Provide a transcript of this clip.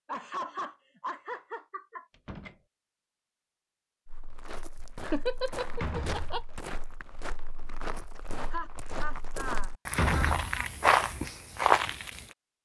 (no speech)